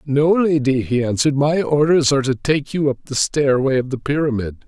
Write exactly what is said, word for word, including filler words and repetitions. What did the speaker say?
"No, lady," he answered. "My orders are to take you up the stairway of the pyramid."